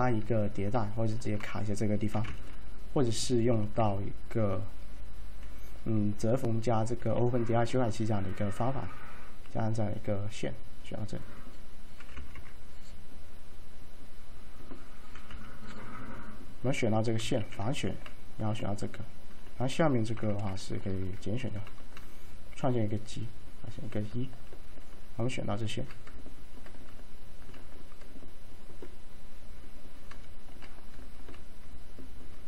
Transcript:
拉一个迭代，或者直接卡在这个地方，或者是用到一个折缝加这个 OpenDI 修改器这样的一个方法，加上这样一个线选到这里。我们选到这个线，反选，然后选到这个，然后下面这个的话是可以简选掉，创建一个G，选一个1，我们选到这些。